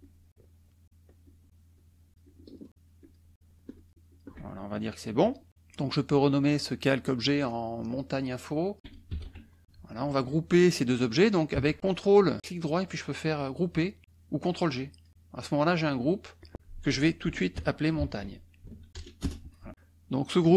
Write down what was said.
Voilà, on va dire que c'est bon. Donc je peux renommer ce calque objet en montagne info. Voilà, on va grouper ces deux objets, donc avec CTRL, clic droit, et puis je peux faire grouper, ou CTRL G. À ce moment-là, j'ai un groupe que je vais tout de suite appeler montagne. Voilà. Donc ce groupe